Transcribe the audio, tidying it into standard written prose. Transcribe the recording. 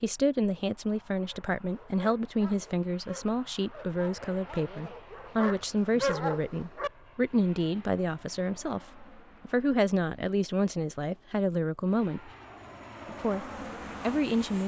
He stood in the handsomely furnished apartment and held between his fingers a small sheet of rose-colored paper, on which some verses were written indeed by the officer himself, for who has not, at least once in his life, had a lyrical moment? For every inch of me